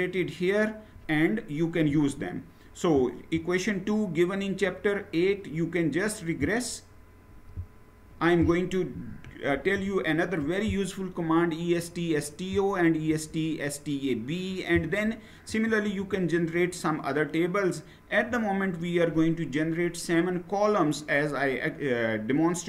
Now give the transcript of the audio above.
here and you can use them. So equation 2 given in chapter 8, you can just regress. I am going to tell you another very useful command, est-sto and est-stab, and then similarly you can generate some other tables. At the moment we are going to generate 7 columns as I demonstrated.